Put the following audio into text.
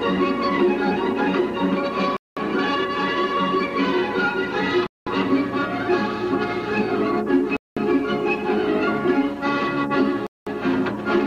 (no speech)